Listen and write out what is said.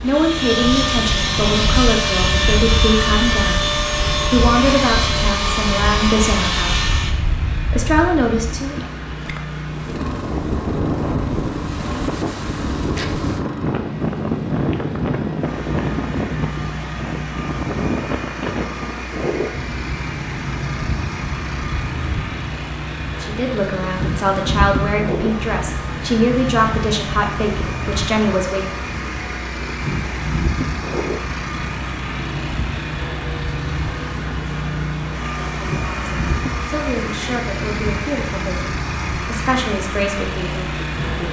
No one paid any attention to the little colored girl in the faded blue cotton gown, who wandered about to town to some loud bazaar house. Estralla noticed too. She did look around and saw the child wearing the pink dress. She nearly dropped the dish of hot bacon, which Jenny was waiting. Sylvia was sure that it would be a beautiful baby, especially as Grace would be there.